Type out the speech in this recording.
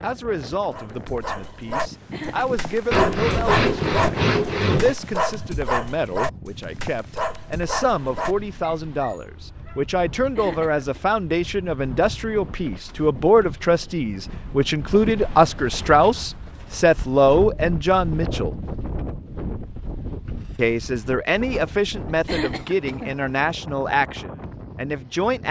As a result of the Portsmouth Peace, I was given the Philadelphia flag. This consisted of a medal, which I kept, and a sum of $40,000, which I turned over as a foundation of industrial peace to a board of trustees which included Oscar Strauss, Seth Lowe, and John Mitchell. Is there any efficient method of getting international action? And if joint